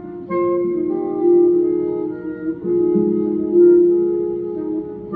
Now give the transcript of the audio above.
(no speech)